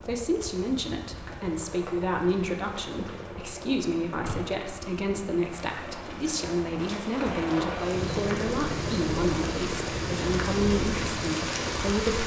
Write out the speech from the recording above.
So since you mention it, and speak without an introduction, excuse me if I suggest, against the next act, that this young lady has never been into play before in her life, even one on the least, is uncommonly interesting, for with a